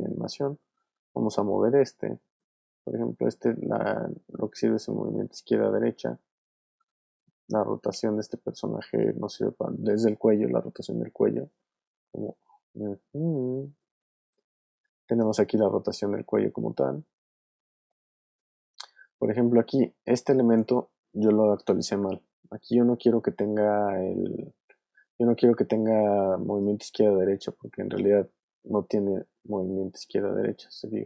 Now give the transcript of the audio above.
animación. Vamos a mover por ejemplo lo que sirve es el movimiento izquierda-derecha. La rotación de este personaje nos sirve desde el cuello, la rotación del cuello. Tenemos aquí la rotación del cuello como tal. Por ejemplo, aquí este elemento yo lo actualicé mal. Aquí yo no quiero que tenga movimiento izquierda-derecha, porque en realidad no tiene movimiento izquierda-derecha, se